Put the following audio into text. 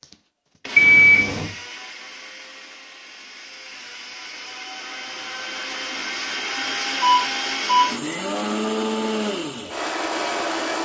(no speech)